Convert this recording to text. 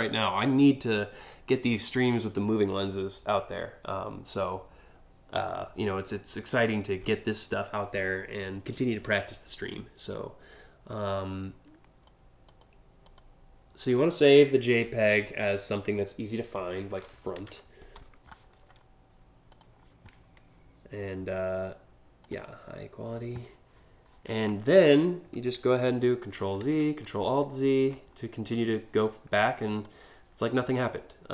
right now. I need to get these streams with the moving lenses out there. You know, it's exciting to get this stuff out there and continue to practice the stream. So you want to save the JPEG as something that's easy to find, like front. And yeah, high quality. And then you just go ahead and do Control Z, Control Alt Z to continue to go back, and it's like nothing happened.